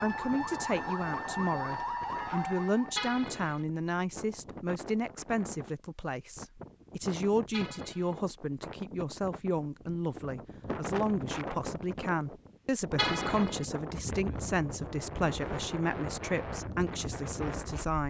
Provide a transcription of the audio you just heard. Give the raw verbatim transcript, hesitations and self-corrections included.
I'm coming to take you out tomorrow, and we'll lunch downtown in the nicest, most inexpensive little place. It is your duty to your husband to keep yourself young and lovely as long as you possibly can." Elizabeth was conscious of a distinct sense of displeasure as she met Miss Tripp's anxiously solicitous eye.